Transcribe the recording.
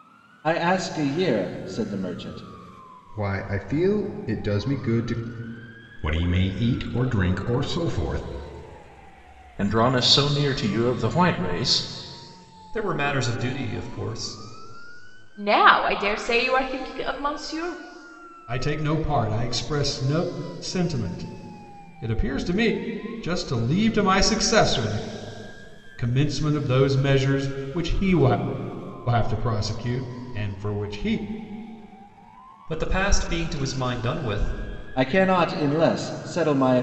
I ask a year, said the merchant. Why, I feel it does me good to... What he may eat or drink or so forth. Andronicus so near to you of the white race? There were matters of duty, of course. Now, I dare say you are thinking of Monsieur. I take no part. I express no sentiment. It appears to me just to leave to my successor the commencement of those measures which he will have to prosecute, and for which he... But the past being to his mind done with... I cannot, unless, settle my